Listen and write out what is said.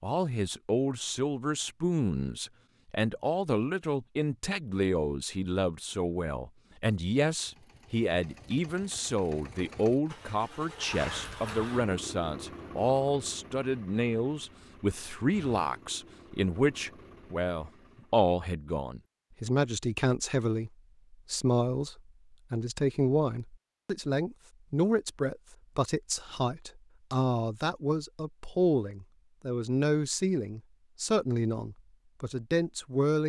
all his old silver spoons, and all the little intaglios he loved so well. And yes, he had even sold the old copper chest of the Renaissance, all studded nails with 3 locks, in which, well, all had gone. His Majesty counts heavily, smiles, and is taking wine. Its length, nor its breadth, but its height. Ah, that was appalling. There was no ceiling, certainly none, but a dense whirling